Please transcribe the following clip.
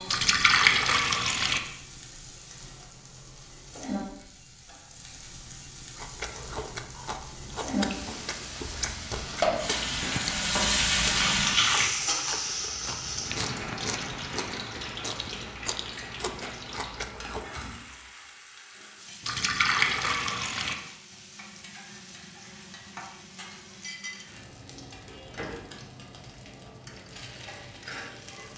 (no speech)